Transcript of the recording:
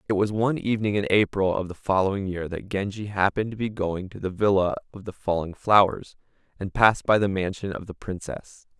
It was one evening in April of the following year that Genji happened to be going to the villa of the Falling Flowers, and passed by the mansion of the princess.